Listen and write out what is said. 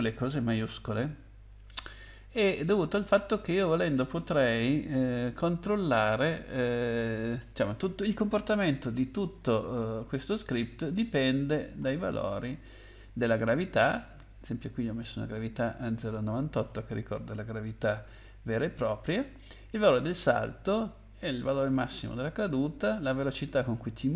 le cose maiuscole, è dovuto al fatto che io, volendo, potrei controllare, diciamo, tutto il comportamento di tutto questo script dipende dai valori della gravità. Ad esempio qui ho messo una gravità a 0,98 che ricorda la gravità vera e propria, il valore del salto e il valore massimo della caduta, la velocità con cui ti